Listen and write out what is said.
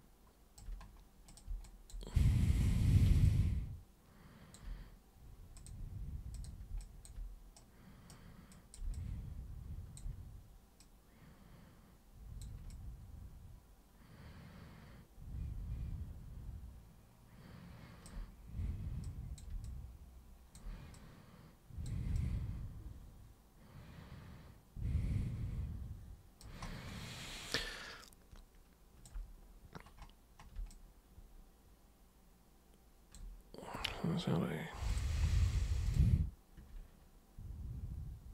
Sorry.